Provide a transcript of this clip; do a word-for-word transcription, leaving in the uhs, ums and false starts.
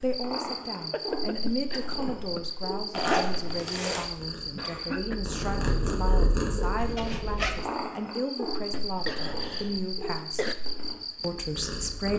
They all sat down, and amid the Commodore's growls of praise, irregular vowels, and Jacquelina's shrunken smiles and sidelong glances and ill-repressed laughter, the meal passed. Waters spread